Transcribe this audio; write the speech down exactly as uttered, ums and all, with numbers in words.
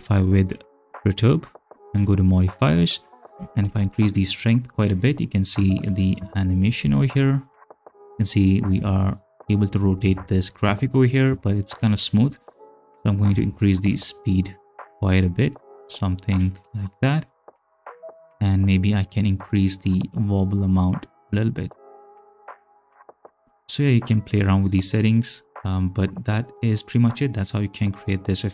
If I with perturb and go to modifiers, and if I increase the strength quite a bit, you can see the animation over here. You can see we are able to rotate this graphic over here, but it's kind of smooth. So I'm going to increase the speed quite a bit, something like that. And maybe I can increase the wobble amount a little bit. So yeah, you can play around with these settings, um, but that is pretty much it. That's how you can create this effect.